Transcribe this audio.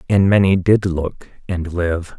And many did look and live.